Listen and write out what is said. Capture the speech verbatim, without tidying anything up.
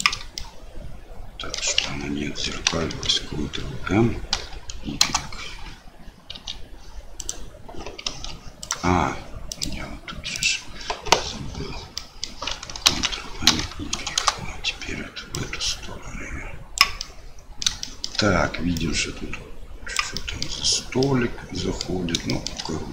Так, что она не отзеркалилась Ctrl-M, Y. А, я вот тут же забыл. Ctrl-M, Y. А теперь вот в эту сторону. Так, видим, что тут что там за столик заходит, но